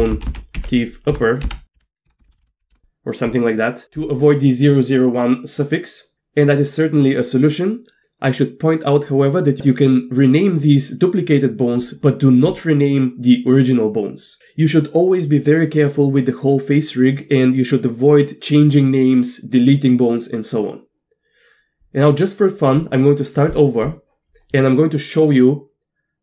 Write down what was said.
thief upper, or something like that, to avoid the 001 suffix, and that is certainly a solution. I should point out, however, that you can rename these duplicated bones, but do not rename the original bones. You should always be very careful with the whole face rig, and you should avoid changing names, deleting bones, and so on. And now, just for fun, I'm going to start over, and I'm going to show you